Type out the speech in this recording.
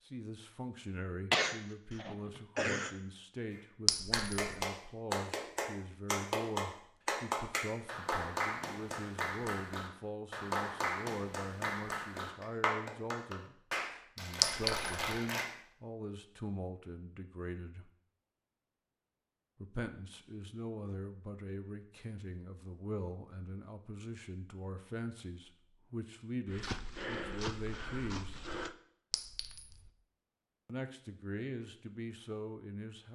see this functionary whom the people escort in state with wonder and applause to his very door. He puts off the pageant with his word and falls to next the Lord by how much he was higher and exalted, and himself within all is tumult and degraded. Repentance is no other but a recanting of the will and an opposition to our fancies, which leadeth which way they please. The next degree is to be so in his